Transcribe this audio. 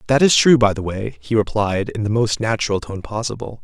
"That is true, by the way," he replied in the most natural tone possible.